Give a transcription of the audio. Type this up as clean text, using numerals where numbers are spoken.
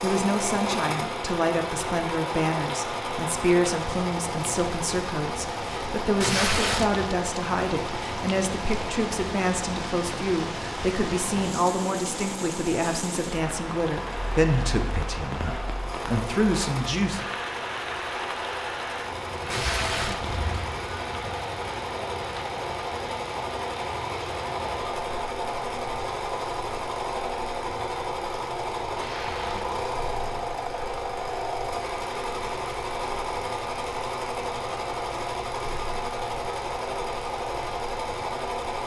There was no sunshine to light up the splendor of banners and spears and plumes and silken surcoats, but there was no thick cloud of dust to hide it, and as the picked troops advanced into close view, they could be seen all the more distinctly for the absence of dancing glitter. Then he took pity on her and threw some juice.